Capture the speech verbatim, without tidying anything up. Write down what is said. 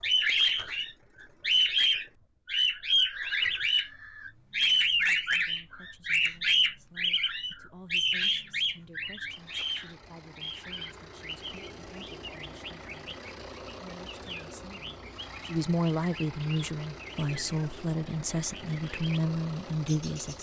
To all his anxious, tender questions, she replied with an assurance that she was quite contented and much comforted. When next he lay silent, she was more lively than usual, while her soul fluttered incessantly between memory and dubious expectation.